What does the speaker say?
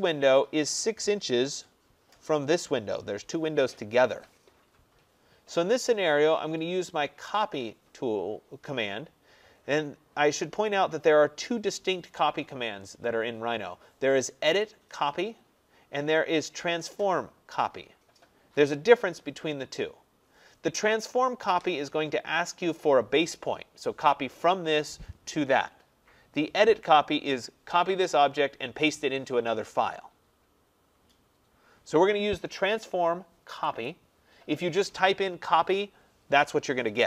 window is 6 inches from this window. There's 2 windows together. So in this scenario, I'm going to use my copy tool command. And I should point out that there are 2 distinct copy commands that are in Rhino. There is edit copy and there is transform copy. There's a difference between the two. The transform copy is going to ask you for a base point, so copy from this to that. The edit copy is copy this object and paste it into another file. So we're going to use the transform copy. If you just type in copy, that's what you're going to get.